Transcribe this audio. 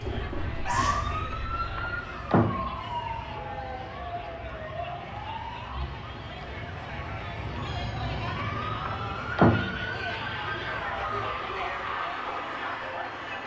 (no speech)